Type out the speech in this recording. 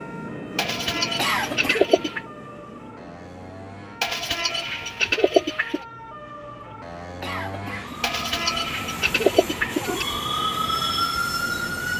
(no speech)